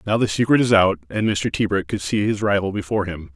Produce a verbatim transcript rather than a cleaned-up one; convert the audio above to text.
Now the secret is out, and Mister Tebrick could see his rival before him.